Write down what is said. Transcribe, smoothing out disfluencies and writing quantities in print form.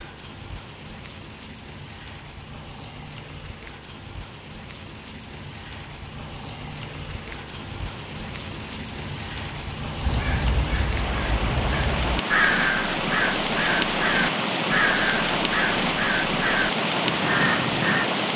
(no speech)